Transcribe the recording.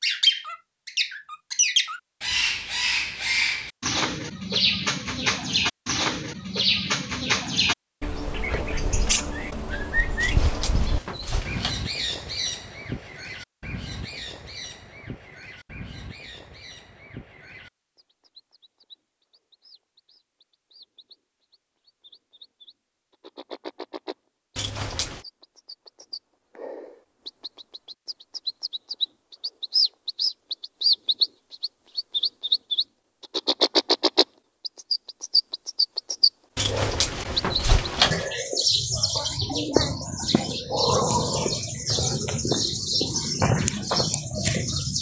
(no speech)